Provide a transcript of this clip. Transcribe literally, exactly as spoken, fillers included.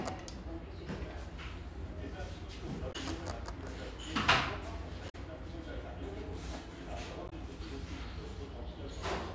(no speech)